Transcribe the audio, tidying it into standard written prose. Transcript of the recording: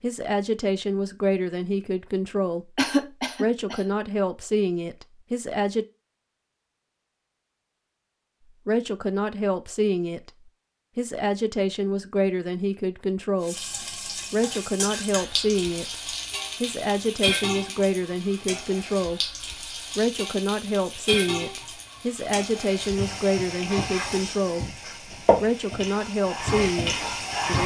His agitation was greater than he could control. Rachel could not help seeing it. Rachel could not help seeing it. His agitation was greater than he could control. Rachel could not help seeing it. His agitation was greater than he could control. Rachel could not help seeing it. His agitation was greater than he could control. Rachel could not help seeing it.